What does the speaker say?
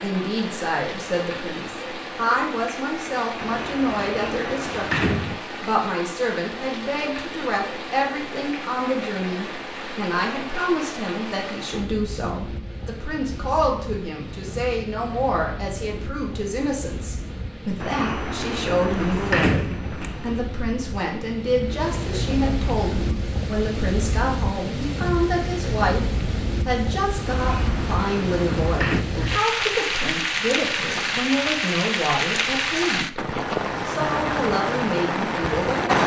"Indeed, sire," said the Prince, "I was myself much annoyed at their destruction, but my servant had begged to direct everything on the journey, and I had promised him that he should do so." The Prince called to him to say no more, as he had proved his innocence. With that she showed him the way, and the Prince went and did just as she had told him. When the Prince got home he found that his wife had just got a fine little boy. But how could the Prince give it her when there was no water at hand? So the lovely maiden flew away.